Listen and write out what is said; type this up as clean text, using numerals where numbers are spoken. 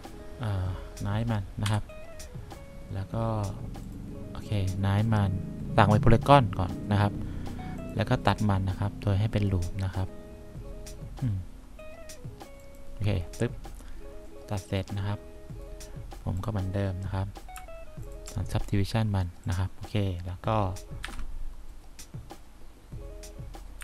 นายมันนะครับแล้วก็โอเคนายมันตั้งไว้โพลีกอนก่อนนะครับแล้วก็ตัดมันนะครับโดยให้เป็นลูปนะครับโอเคตึ๊บตัดเสร็จนะครับผมก็เหมือนเดิมนะครับsubdivision มันนะครับโอเคแล้วก็